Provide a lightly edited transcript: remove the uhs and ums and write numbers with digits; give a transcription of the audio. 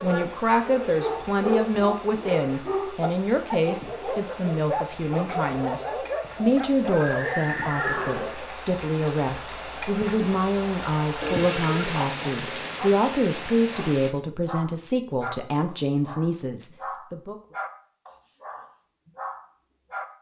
When you crack it, there's plenty of milk within, and in your case, it's the milk of human kindness. Major Doyle sat opposite, stiffly erect, with his admiring eyes full upon Patsy. The author is pleased to be able to present a sequel to Aunt Jane's Nieces. The book